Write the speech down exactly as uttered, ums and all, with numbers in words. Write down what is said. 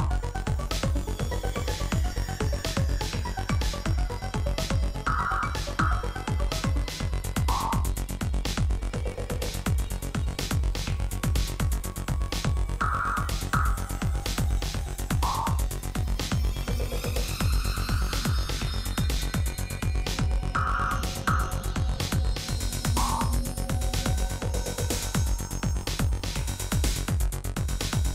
(no speech)